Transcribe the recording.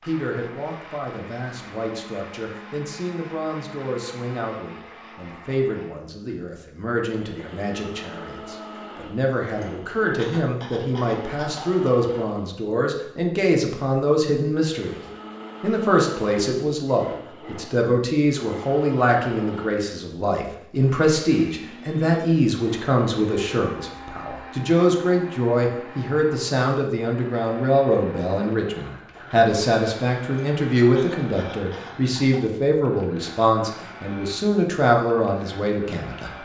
Peter had walked by the vast white structure, then seen the bronze doors swing outward, and the favored ones of the earth emerging to their magic chariots. But never had it occurred to him that he might pass through those bronze doors and gaze upon those hidden mysteries. In the first place, it was low. Its devotees were wholly lacking in the graces of life, in prestige, and that ease which comes with assurance of power. To Joe's great joy, he heard the sound of the Underground Railroad bell in Richmond, had a satisfactory interview with the conductor, received a favorable response, and was soon a traveler on his way to Canada.